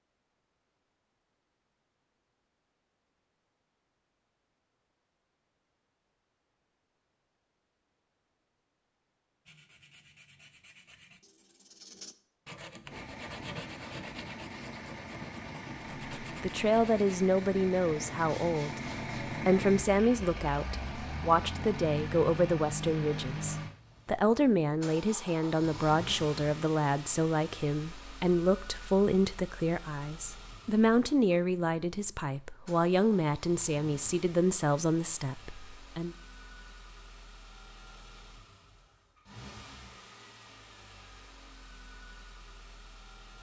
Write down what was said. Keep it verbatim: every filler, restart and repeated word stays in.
The trail that is nobody knows how old, and from Sammy's lookout watched the day go over the western ridges. The elder man laid his hand on the broad shoulder of the lad so like him, and looked full into the clear eyes. The mountaineer relighted his pipe, while young Matt and Sammy seated themselves on the step, and